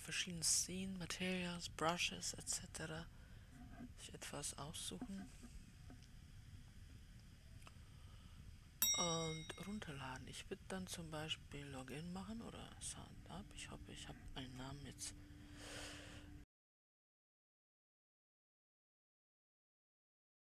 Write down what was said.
verschiedene Szenen, Materials, Brushes etc. sich etwas aussuchen und runterladen. Ich würde dann zum Beispiel Login machen oder Sound Up. Ich hoffe, ich habe meinen Namen jetzt